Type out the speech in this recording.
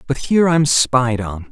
But here I'm spied on.